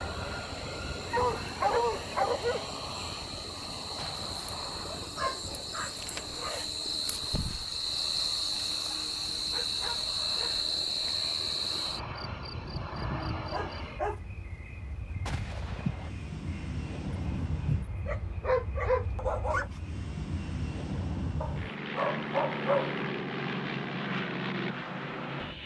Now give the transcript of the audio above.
(no speech)